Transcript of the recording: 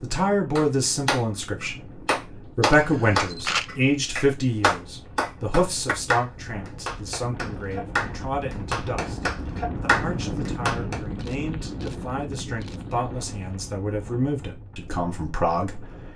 The tire bore this simple inscription: Rebecca Winters, aged 50 years. The hoofs of stock tramped the sunken grave and trod it into dust. The arch of the tire remained to defy the strength of thoughtless hands that would have removed it. She'd come from Prague,